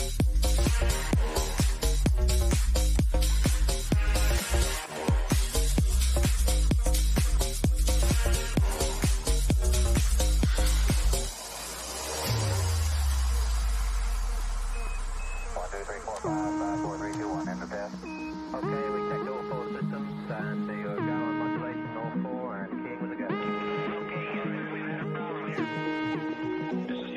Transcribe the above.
(no speech)